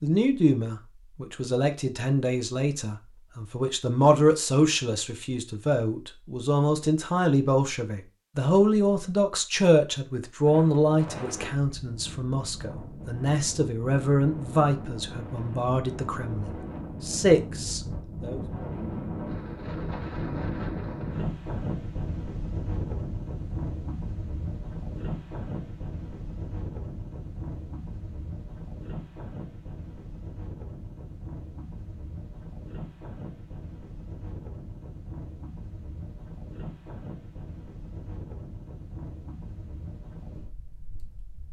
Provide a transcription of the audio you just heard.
The new Duma, which was elected 10 days later, and for which the moderate socialists refused to vote, was almost entirely Bolshevik. The Holy Orthodox Church had withdrawn the light of its countenance from Moscow, the nest of irreverent vipers who had bombarded the Kremlin. 6.